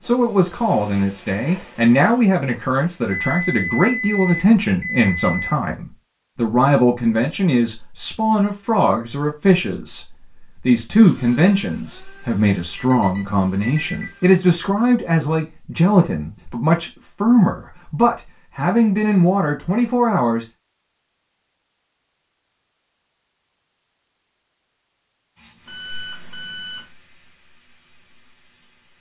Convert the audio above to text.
So it was called in its day, and now we have an occurrence that attracted a great deal of attention in its own time. The rival convention is spawn of frogs or of fishes. These two conventions have made a strong combination. It is described as like gelatin, but much firmer. But having been in water 24 hours,